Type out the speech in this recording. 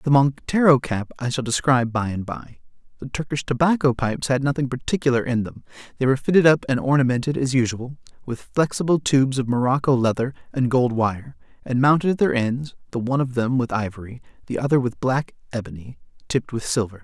The Montero cap I shall describe by and by. The Turkish tobacco pipes had nothing particular in them. They were fitted up and ornamented as usual, with flexible tubes of Morocco leather and gold wire, and mounted at their ends, the one of them with ivory, the other with black ebony, tipped with silver.